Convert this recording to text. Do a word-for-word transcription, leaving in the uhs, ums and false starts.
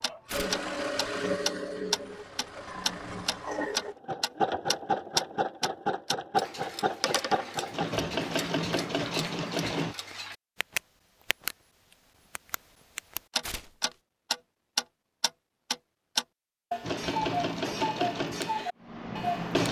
(no speech)